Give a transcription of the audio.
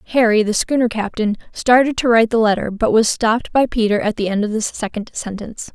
Harry, the schooner captain, started to write the letter, but was stopped by Peter at the end of the second sentence.